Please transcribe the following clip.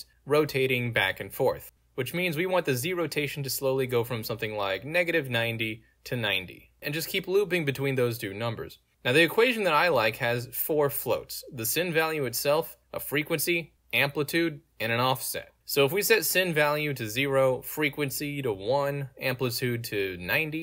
rotating back and forth, which means we want the Z rotation to slowly go from something like -90 to 90, and just keep looping between those two numbers. Now the equation that I like has 4 floats: the sin value itself, a frequency, amplitude, and an offset. So if we set sin value to 0, frequency to 1, amplitude to 90,